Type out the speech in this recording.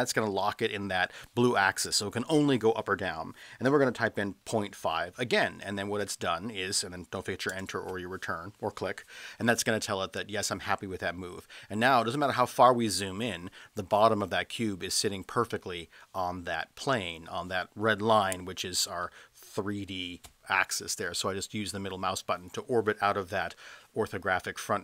That's going to lock it in that blue axis, so it can only go up or down. And then we're going to type in 0.5 again, and then what it's done is, and then don't forget your enter or your return or click, and that's going to tell it that yes, I'm happy with that move. And now it doesn't matter how far we zoom in, the bottom of that cube is sitting perfectly on that plane, on that red line, which is our 3D axis there. So I just use the middle mouse button to orbit out of that orthographic front